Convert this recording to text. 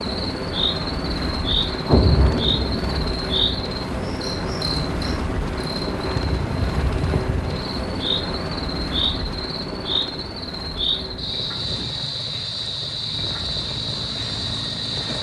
(no speech)